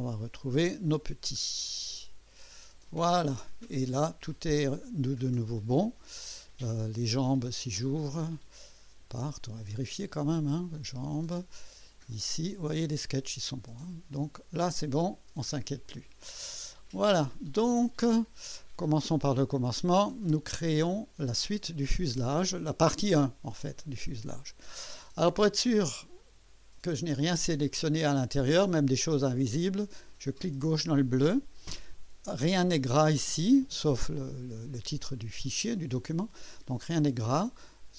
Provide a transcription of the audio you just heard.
On va retrouver nos petits. Voilà, et là tout est de nouveau bon. Les jambes, si j'ouvre, partent, on va vérifier quand même, hein, jambes. Ici, vous voyez les sketchs, ils sont bons. Hein. Donc là c'est bon, on ne s'inquiète plus. Voilà, donc commençons par le commencement. Nous créons la suite du fuselage, la partie 1 en fait du fuselage. Alors pour être sûr que je n'ai rien sélectionné à l'intérieur, même des choses invisibles, je clique gauche dans le bleu. Rien n'est gras ici, sauf le titre du fichier, du document. Donc rien n'est gras.